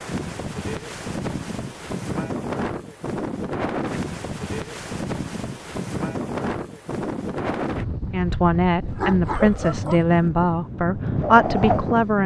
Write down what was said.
Antoinette and the Princess de Limbaud ought to be clever